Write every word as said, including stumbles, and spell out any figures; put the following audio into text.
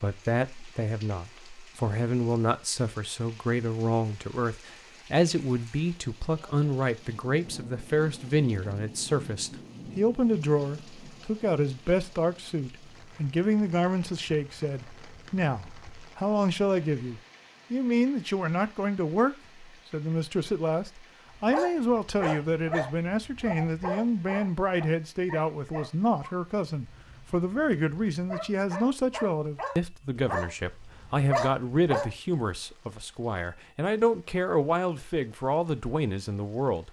But that they have not. For heaven will not suffer so great a wrong to earth, as it would be to pluck unripe the grapes of the fairest vineyard on its surface. He opened a drawer, took out his best dark suit, and giving the garments a shake, said, "Now, how long shall I give you?" "You mean that you are not going to work?" said the mistress at last. "I may as well tell you that it has been ascertained that the young man Bridehead stayed out with was not her cousin, for the very good reason that she has no such relative." If the governorship, I have got rid of the humorous of a squire, and I don't care a wild fig for all the duennas in the world.